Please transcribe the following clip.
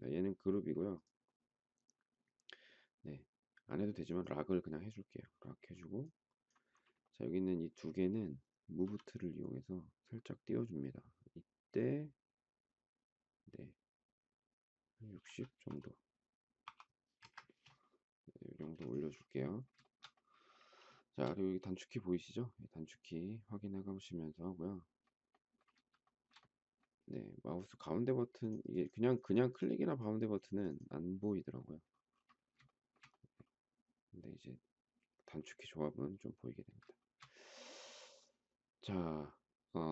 얘는 그룹이고요. 네, 안 해도 되지만 락을 그냥 해줄게요. 락 해주고, 자, 여기 있는 이 두 개는 무브트를 이용해서 살짝 띄워줍니다. 이때 네, 60 정도, 이 정도 올려줄게요. 자, 그리고 여기 단축키 보이시죠? 단축키 확인해 가보시면서 하고요. 네, 마우스 가운데 버튼, 이게 그냥 클릭이나 가운데 버튼은 안 보이더라고요. 근데 이제 단축키 조합은 좀 보이게 됩니다. 자,